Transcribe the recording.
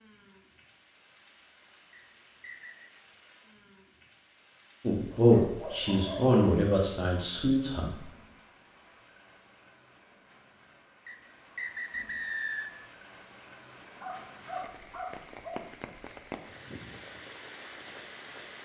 Oh, she's on whatever side suits her.